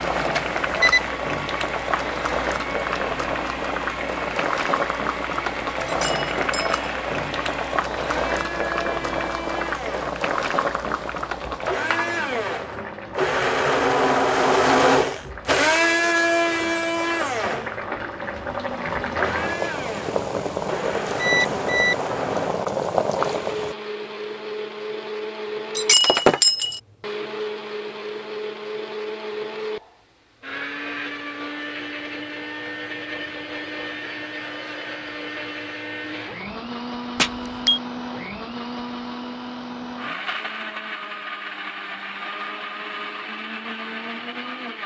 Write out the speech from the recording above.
(no speech)